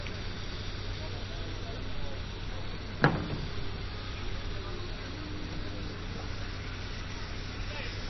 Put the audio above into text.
(no speech)